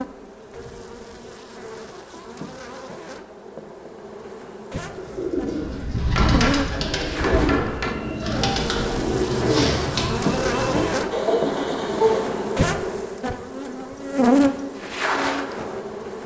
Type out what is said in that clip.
(no speech)